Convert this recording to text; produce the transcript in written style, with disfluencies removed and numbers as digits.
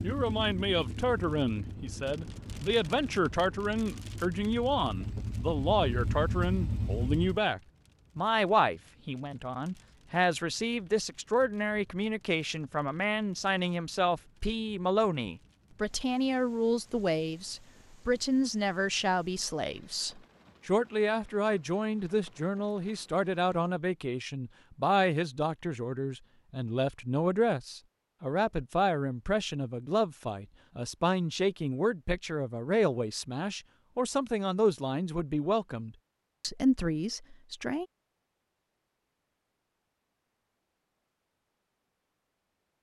You remind me of Tartarin, he said. The adventure Tartarin urging you on. The lawyer Tartarin holding you back. My wife, he went on, has received this extraordinary communication from a man signing himself P. Maloney. Britannia rules the waves. Britons never shall be slaves. Shortly after I joined this journal, he started out on a vacation by his doctor's orders and left no address. A rapid-fire impression of a glove fight, a spine-shaking word picture of a railway smash, or something on those lines would be welcomed. And threes, strange.